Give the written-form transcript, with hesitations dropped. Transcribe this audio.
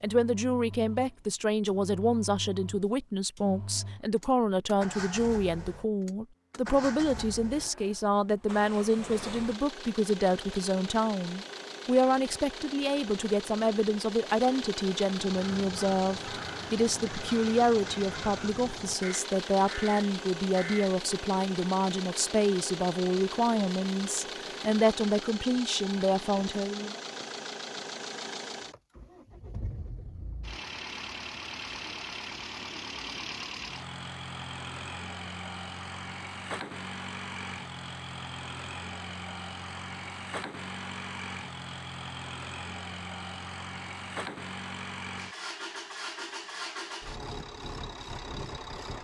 and when the jury came back, the stranger was at once ushered into the witness box, and the coroner turned to the jury and the court. The probabilities in this case are that the man was interested in the book because it dealt with his own town. We are unexpectedly able to get some evidence of identity, gentlemen, he observed. It is the peculiarity of public offices that they are planned with the idea of supplying the margin of space above all requirements, and that on their completion they are found whole.